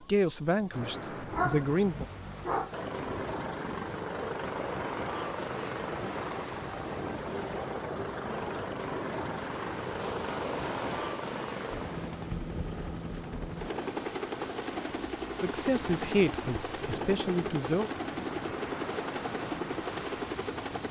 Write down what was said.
Chaos vanquished the green ball. Success is hateful, especially to those